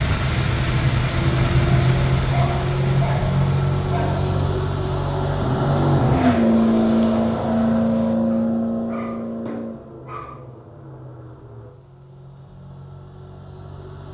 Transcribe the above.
(no speech)